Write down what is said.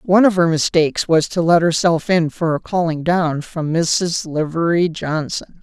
One of her mistakes was to let herself in for a calling down from Mrs. Livery Johnson.